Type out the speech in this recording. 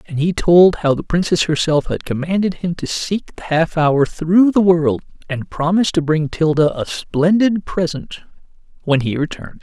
and he told how the princess herself had commanded him to seek the half-hour through the world and promised to bring Tilda a splendid present when he returned.